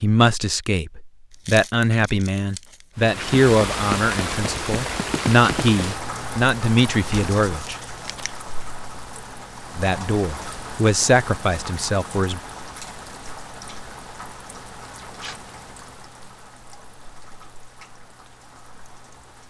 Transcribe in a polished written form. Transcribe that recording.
He must escape. That unhappy man, that hero of honor and principle, not he, not Dmitri Fyodorovich. That door, who has sacrificed himself for his...